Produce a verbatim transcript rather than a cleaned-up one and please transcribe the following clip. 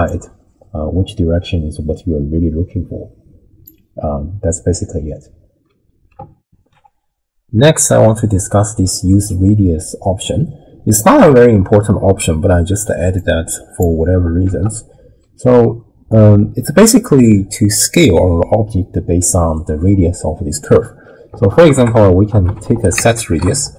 uh, which direction is what you are really looking for. Um, that's basically it. Next, I want to discuss this use radius option. It's not a very important option, but I just added that for whatever reasons. So um, it's basically to scale our object based on the radius of this curve. So for example, we can take a set radius